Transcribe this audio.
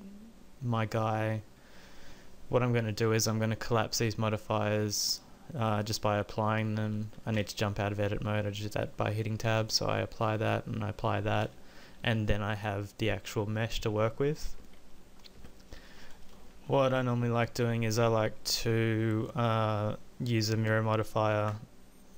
my guy, what I'm going to do is I'm going to collapse these modifiers just by applying them. I need to jump out of edit mode. I did that by hitting tab, so I apply that and I apply that, and then I have the actual mesh to work with. What I normally like doing is I like to use a mirror modifier